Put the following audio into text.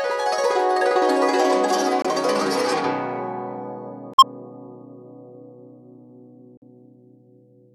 (no speech)